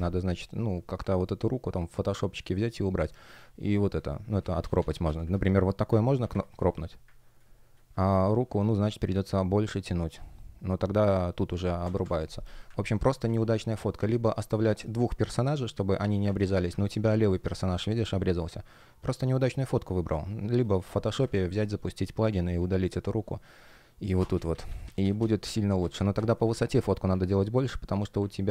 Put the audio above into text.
Надо, значит, ну, как-то вот эту руку там в фотошопчике взять и убрать. И вот это, ну, это откропать можно. Например, вот такое можно кропнуть, а руку, ну, значит, придется больше тянуть. Но тогда тут уже обрубается. В общем, просто неудачная фотка. Либо оставлять двух персонажей, чтобы они не обрезались, но у тебя левый персонаж, видишь, обрезался. Просто неудачную фотку выбрал. Либо в фотошопе взять, запустить плагин и удалить эту руку. И вот тут вот. И будет сильно лучше. Но тогда по высоте фотку надо делать больше, потому что у тебя